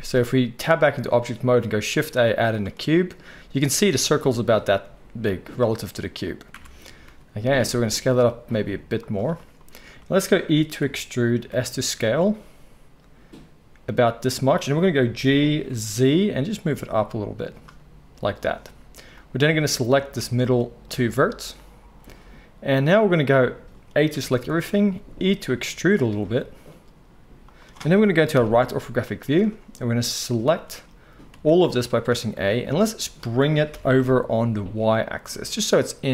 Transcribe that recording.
So if we tab back into object mode and go Shift A, add in a cube, you can see the circle's about that big relative to the cube. Okay, so we're going to scale it up maybe a bit more. Let's go E to extrude, S to scale, about this much, and we're going to go G, Z, and just move it up a little bit, like that. We're then going to select this middle 2 verts, and now we're going to go A to select everything, E to extrude a little bit, and then we're going to go to our right orthographic view, and we're going to select all of this by pressing A, and let's just bring it over on the Y axis, just so it's in